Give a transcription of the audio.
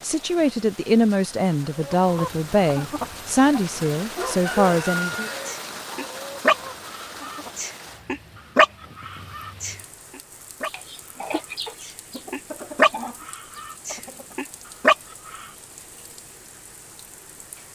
Situated at the innermost end of a dull little bay, Sandyseal, so far as any...